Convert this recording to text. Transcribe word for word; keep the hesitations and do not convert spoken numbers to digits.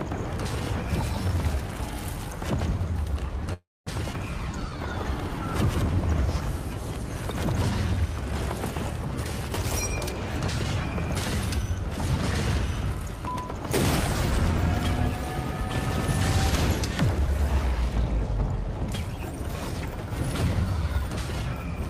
(no speech)